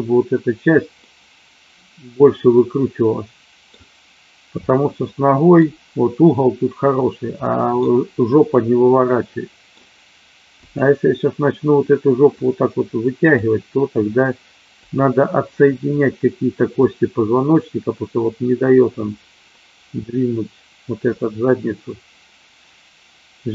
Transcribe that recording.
вот эта часть больше выкручивалась. Потому что с ногой вот угол тут хороший, а жопа не выворачивает. А если я сейчас начну вот эту жопу вот так вот вытягивать, то тогда надо отсоединять какие-то кости позвоночника, потому что вот не дает он двинуть вот эту задницу.